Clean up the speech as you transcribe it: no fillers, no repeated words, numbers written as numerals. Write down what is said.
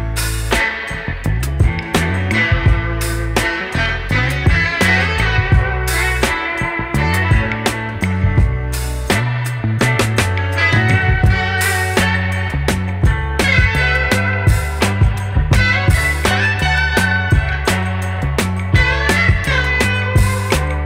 (no speech)